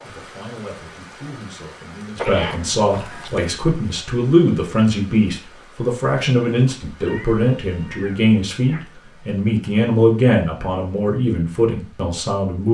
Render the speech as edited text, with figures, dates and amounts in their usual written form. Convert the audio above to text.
With a final effort, he threw himself from Newman's back and saw, by his quickness, to elude the frenzied beast for the fraction of an instant that would prevent him to regain his feet and meet the animal again upon a more even footing. No sound of movement